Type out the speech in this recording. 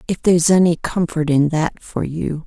if there's any comfort in that for you.